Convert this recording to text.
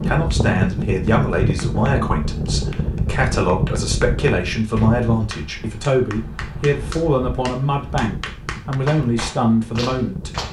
cannot stand and hear young ladies of my acquaintance catalogued as a speculation for my advantage. For Toby, he had fallen upon a mud bank and was only stunned for the moment.